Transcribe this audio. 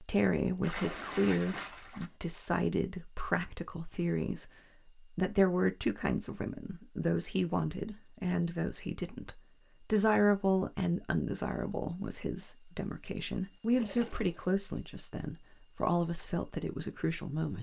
Terry, with his clear, decided, practical theories, that there were two kinds of women, those he wanted and those he didn't. Desirable and undesirable was his demarcation. We observed pretty closely just then, for all of us felt that it was a crucial moment.